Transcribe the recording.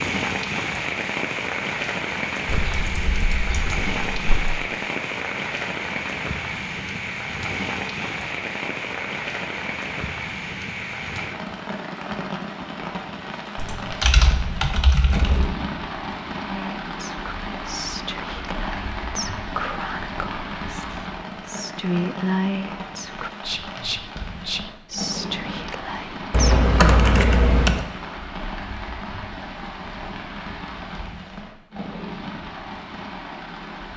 Streetlights, streetlights.